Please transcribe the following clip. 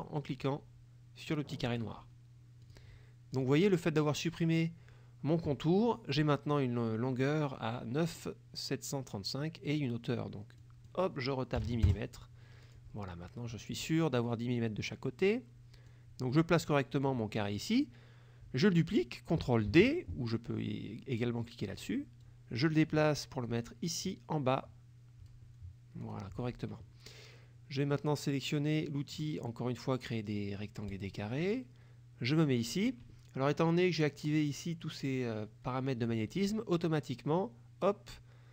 en cliquant sur le petit carré noir. Donc vous voyez, le fait d'avoir supprimé mon contour, j'ai maintenant une longueur à 9,735 et une hauteur. Donc hop, je retape 10 mm. Voilà, maintenant je suis sûr d'avoir 10 mm de chaque côté. Donc je place correctement mon carré ici. Je le duplique, CTRL D, ou je peux également cliquer là-dessus. Je le déplace pour le mettre ici en bas. Voilà, correctement. Je vais maintenant sélectionner l'outil, encore une fois, créer des rectangles et des carrés. Je me mets ici. Alors étant donné que j'ai activé ici tous ces paramètres de magnétisme, automatiquement, hop,